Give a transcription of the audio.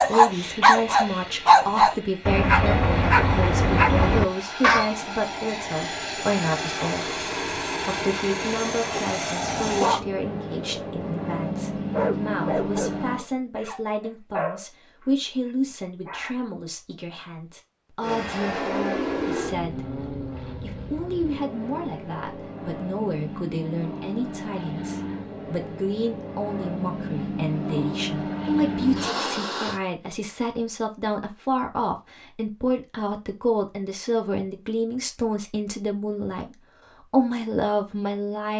Ladies who dance much ought to be very careful not to place before those who dance but little or not at all of the great number of dances for which they are engaged in advance. The mouth was fastened by sliding thongs, which he loosened with tremulous, eager hands. "Ah, dear heart," he said, "if only we had more like that!" But nowhere could they learn any tidings, but gleaned only mockery and derision. "Oh, my beauties!" he cried, as he sat himself down afar off, and poured out the gold and the silver and the gleaming stones into the moonlight. "Oh, my love, my life!